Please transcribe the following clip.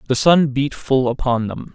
The sun beat full upon them.